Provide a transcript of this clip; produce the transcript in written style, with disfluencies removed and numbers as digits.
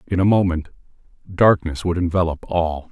In a moment, darkness would envelop all.